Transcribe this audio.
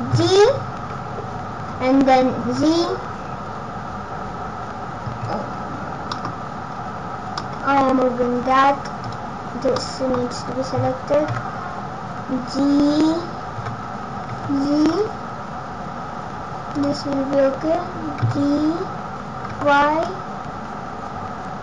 G and then Z, I am moving that. This needs to be selected. G, this will be okay. G, Y,